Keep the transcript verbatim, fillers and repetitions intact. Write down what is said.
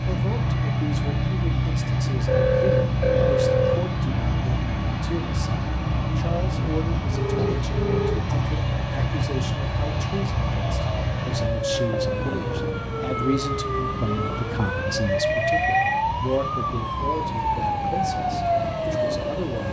Provoked appears repeated instances of fear in which the court do not let the material side. Charles ordered his attorney general to enter an accusation of high treason against her, the person which she was engaged had reason to complain of the commons in this particular, nor could the authority of that princess, which was otherwise